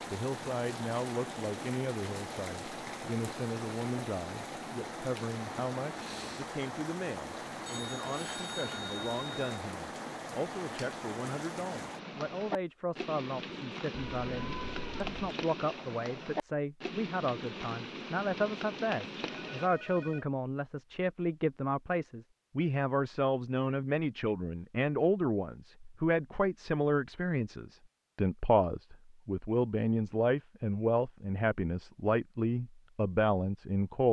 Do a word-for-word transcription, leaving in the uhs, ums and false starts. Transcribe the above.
The hillside now looked like any other hillside, innocent as a woman's eye, yet covering how much? It came through the mail, and was an honest confession of a wrong done him. Also a check for one hundred dollars. When old-age frost-style Nazis sit in Berlin, let's not block up the way, but say, we had our good time, now let others have theirs. As our children come on, let us cheerfully give them our places. We have ourselves known of many children, and older ones, who had quite similar experiences. Dent paused, with Will Banion's life and wealth and happiness lightly a balance in cold.